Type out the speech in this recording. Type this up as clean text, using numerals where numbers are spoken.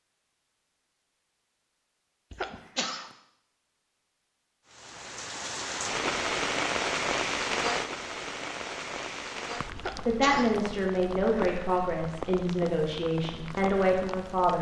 But that minister made no great progress in his negotiations, and away from her father.